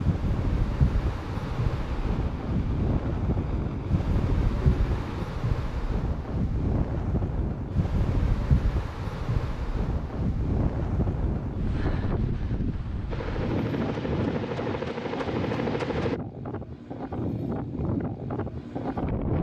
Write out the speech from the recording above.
(no speech)